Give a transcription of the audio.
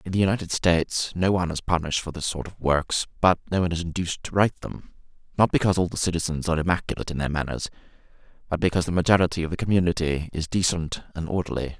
In the United States, no one is punished for this sort of works, but no one is induced to write them. Not because all the citizens are immaculate in their manners, but because the majority of the community is decent and orderly.